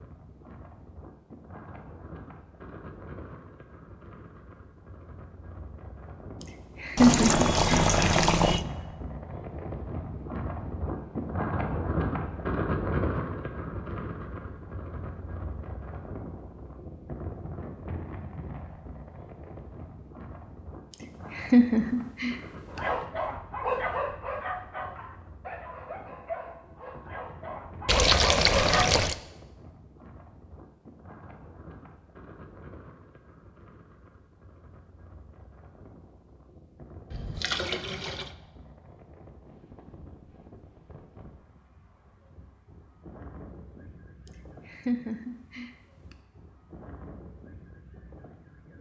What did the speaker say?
(no speech)